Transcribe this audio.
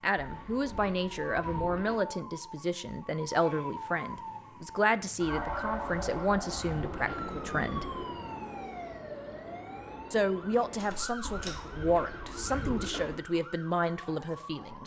Adam, who was by nature of a more militant disposition than his elderly friend, was glad to see that the conference at once assumed a practical trend. So, we ought to have some sort of warrant, something to show that we have been mindful of her feelings,